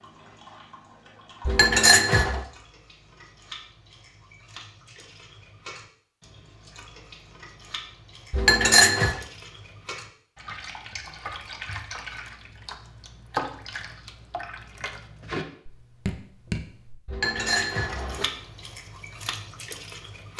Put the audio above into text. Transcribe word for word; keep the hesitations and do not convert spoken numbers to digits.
(no speech)